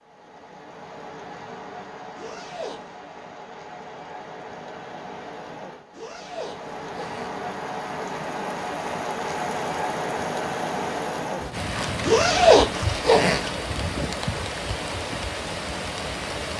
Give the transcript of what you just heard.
(no speech)